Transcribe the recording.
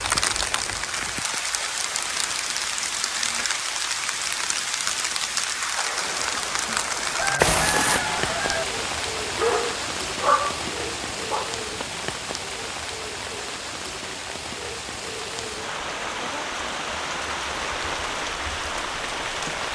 (no speech)